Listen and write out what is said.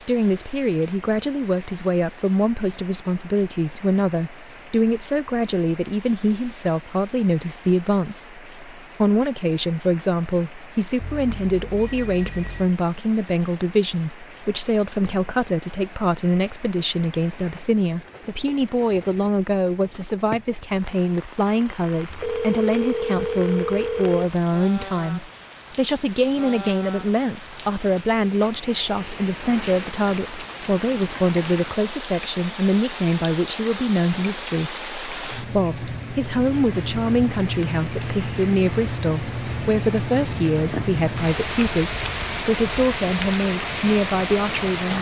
During this period, he gradually worked his way up from one post of responsibility to another, doing it so gradually that even he himself hardly noticed the advance. On one occasion, for example, he superintended all the arrangements for embarking the Bengal Division, which sailed from Calcutta to take part in an expedition against Abyssinia. The puny boy of the long ago was to survive this campaign with flying colours and to lend his counsel in the great war of our own time. They shot again and again, and at length Arthur à Bland launched his shaft in the centre of the target, while they responded with a close affection and the nickname by which he will be known to history, Bob. His home was a charming country house at Clifton near Bristol, where for the first years he had private tutors, with his daughter and her maids nearby the archery room.